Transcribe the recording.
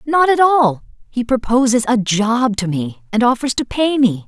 Not at all. He proposes a job to me and offers to pay me.